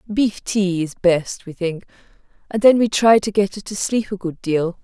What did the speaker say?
Beef tea is best, we think, and then we try to get her to sleep a good deal.